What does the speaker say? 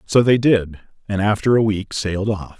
So they did, and after a week sailed off.